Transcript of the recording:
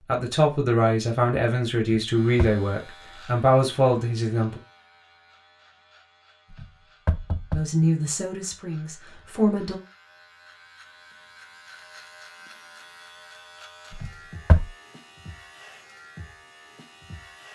At the top of the rise, I found Evans reduced to relay work, and Bowers followed his example. Those near the Soda Springs form a